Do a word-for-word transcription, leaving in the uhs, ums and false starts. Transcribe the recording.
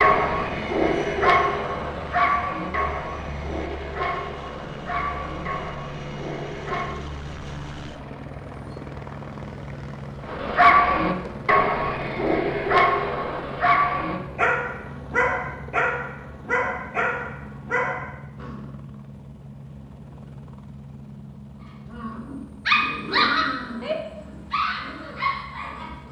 (no speech)